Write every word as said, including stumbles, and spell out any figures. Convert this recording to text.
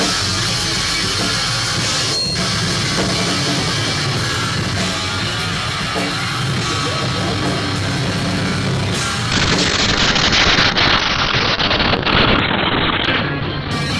(no speech)